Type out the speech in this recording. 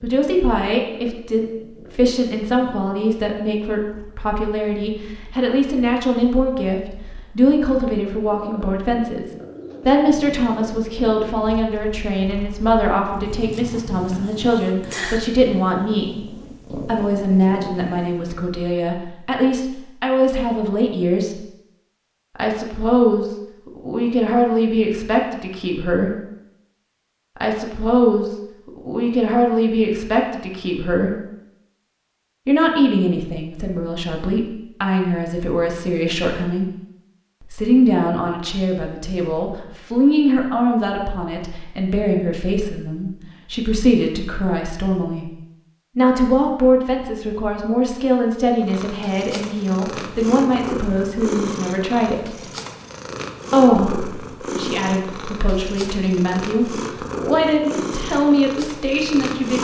Pojosi pie, if deficient in some qualities that make for popularity, had at least a natural and inborn gift, duly cultivated for walking aboard fences. Then Mr. Thomas was killed falling under a train, and his mother offered to take Mrs. Thomas and the children, but she didn't want me. I've always imagined that my name was Cordelia. At least, I always have of late years. I suppose we could hardly be expected to keep her. You're not eating anything, said Marilla sharply, eyeing her as if it were a serious shortcoming. Sitting down on a chair by the table, flinging her arms out upon it, and burying her face in them, she proceeded to cry stormily. Now to walk board fences requires more skill and steadiness in head and heel than one might suppose who has never tried it. Oh, she added reproachfully, turning to Matthew, why didn't you tell me at the station that you did